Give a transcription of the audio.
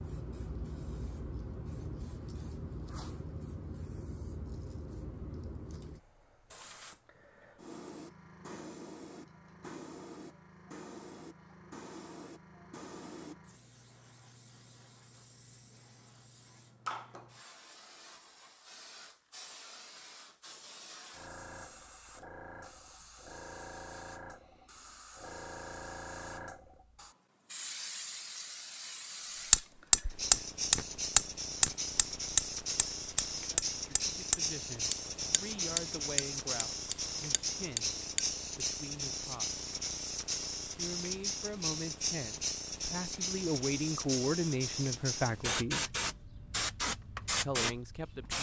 Position 3 yards away in ground, his chin between his paws. She remained for a moment tense, passively awaiting coordination of her faculties. Colorings kept the